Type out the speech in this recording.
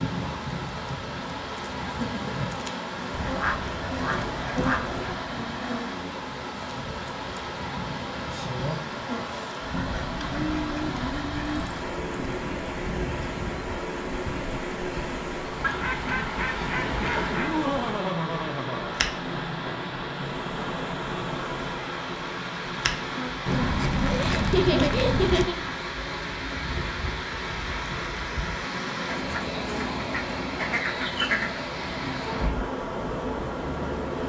(no speech)